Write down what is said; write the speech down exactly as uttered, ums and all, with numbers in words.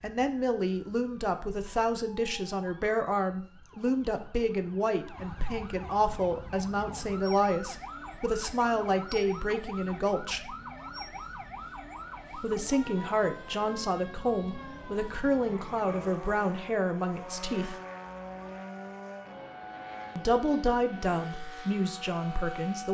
And then Milly loomed up with a thousand dishes on her bare arm—loomed up big and white and pink and awful as Mount Saint Elias, with a smile like day breaking in a gulch. With a sinking heart John saw the comb with a curling cloud of her brown hair among its teeth. "Double-dyed dub," mused John Perkins, "the